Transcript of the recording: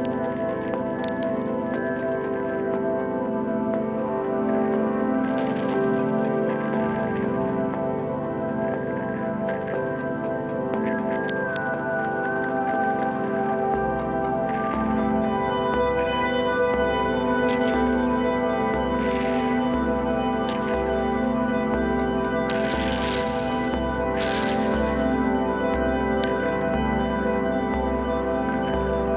(no speech)